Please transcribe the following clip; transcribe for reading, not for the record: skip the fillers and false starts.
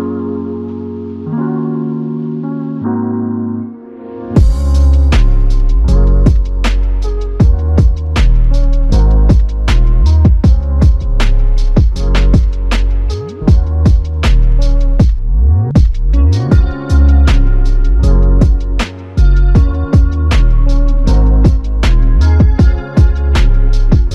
(no speech)